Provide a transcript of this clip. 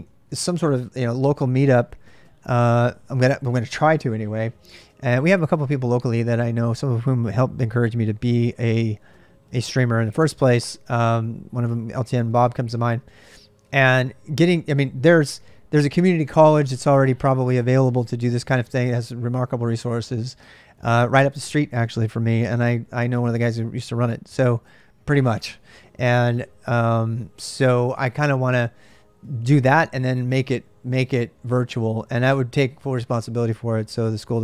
some sort of local meetup. I'm gonna try to anyway. And we have a couple of people locally that I know, some of whom helped encourage me to be a streamer in the first place. One of them, LTN Bob, comes to mind. And there's a community college that's already probably available to do this kind of thing. It has remarkable resources right up the street, actually, for me. And I know one of the guys who used to run it, so pretty much. And so I kind of want to do that and then make it virtual, and I would take full responsibility for it. So the school